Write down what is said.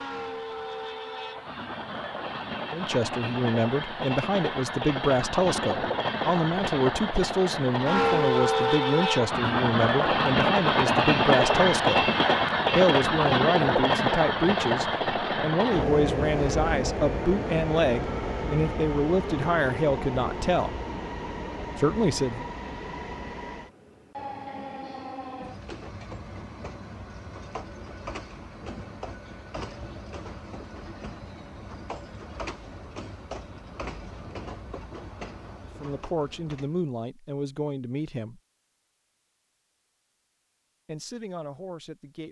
Winchester, he remembered, and behind it was the big brass telescope. On the mantel were 2 pistols, and in one corner was the big Winchester, he remembered, and behind it was the big brass telescope. Hale was wearing riding boots and tight breeches, and one of the boys ran his eyes up boot and leg, and if they were lifted higher, Hale could not tell. "Certainly," said he. From the porch into the moonlight and was going to meet him. And sitting on a horse at the gate